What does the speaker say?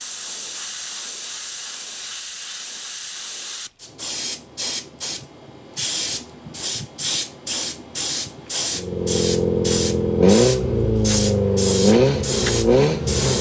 (no speech)